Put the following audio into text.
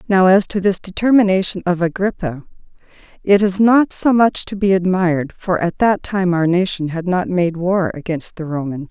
Now, as to this determination of Agrippa, it is not so much to be admired, for at that time our nation had not made war against the Romans.